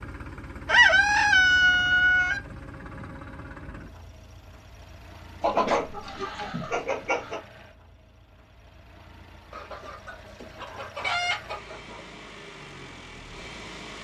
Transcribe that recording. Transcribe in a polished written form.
(no speech)